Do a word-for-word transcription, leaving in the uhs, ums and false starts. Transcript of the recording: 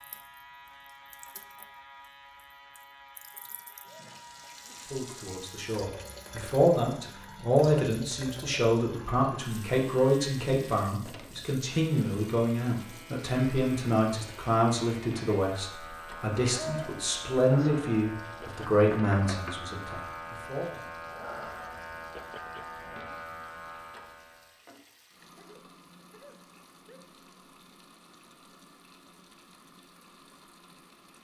Towards the shore. Before that, all evidence seems to show that the part between Cape Royds and Cape Barren is continually going out. At ten p m tonight, as the clouds lifted to the west, a distant but splendid view of the great mountains was obtained. Before